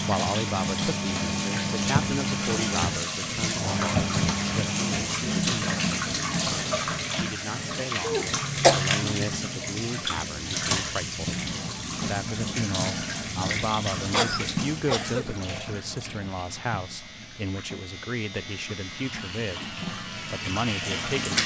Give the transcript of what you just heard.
While Ali Baba took these measures, the captain of the 40 robbers returned home just emaciated and motionless. He did not stay long. The loneliness of the gloomy cavern became frightful to him. But after the funeral, Ali Baba removed his few goods openly to his sister-in-law's house, in which it was agreed that he should in future live; but the money he had taken